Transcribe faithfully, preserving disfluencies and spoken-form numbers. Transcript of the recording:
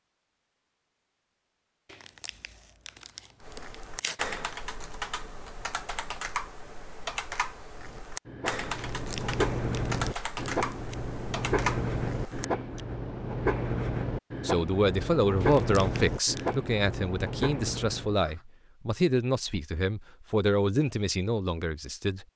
So the worthy fellow revolved around Fix, looking at him with a keen, distrustful eye, but he did not speak to him, for their old intimacy no longer existed.